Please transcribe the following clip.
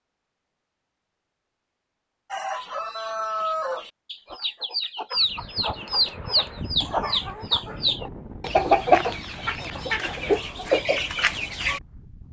(no speech)